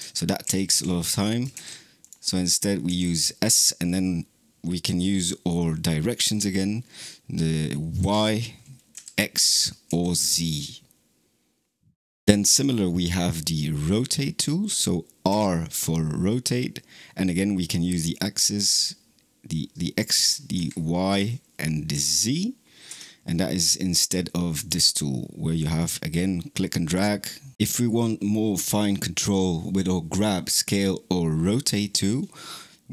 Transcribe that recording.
So that takes a lot of time. So instead we use S, and then we can use our directions again, the Y, X, or Z. Then similar, we have the rotate tool, so R for rotate, and again we can use the axis, the X, the Y, and the Z, and that is instead of this tool where you have again click and drag. If we want more fine control with our grab, scale, or rotate tool,